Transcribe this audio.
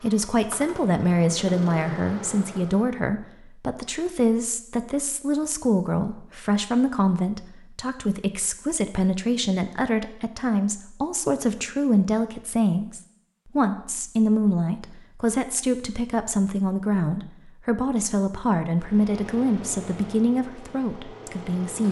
It is quite simple that Marius should admire her, since he adored her, but the truth is that this little schoolgirl, fresh from the convent, talked with exquisite penetration and uttered, at times, all sorts of true and delicate sayings. Once, in the moonlight, Cosette stooped to pick up something on the ground. Her bodice fell apart and permitted a glimpse of the beginning of her throat being seen.